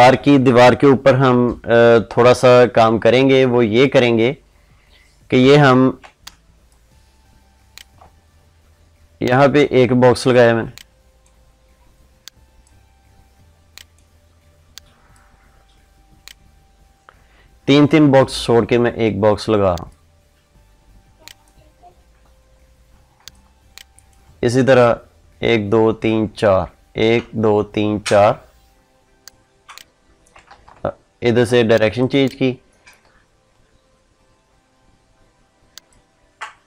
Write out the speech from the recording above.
दीवार के ऊपर हम थोड़ा सा काम करेंगे। वो ये करेंगे कि ये हम यहाँ पे एक बॉक्स लगाया मैंने, तीन बॉक्स छोड़ के मैं एक बॉक्स लगा रहा हूँ। इसी तरह 1 2 3 4, 1 2 3 4, इधर से डायरेक्शन चेंज की,